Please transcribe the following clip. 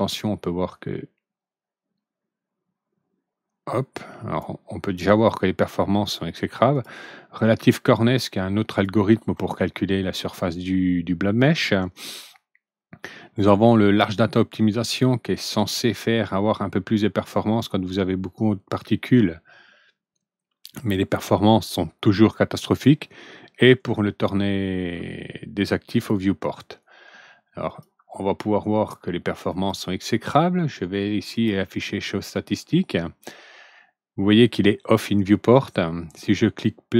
Attention, on peut voir que... Hop, alors on peut déjà voir que les performances sont exécrables. Relative Coarness, qui est un autre algorithme pour calculer la surface du blob mesh. Nous avons le Large Data Optimisation qui est censé avoir un peu plus de performance quand vous avez beaucoup de particules. Mais les performances sont toujours catastrophiques. Et pour le tourner des actifs au viewport. Alors, on va pouvoir voir que les performances sont exécrables. Je vais ici afficher choses statistiques. Vous voyez qu'il est off in viewport. Si je clique play,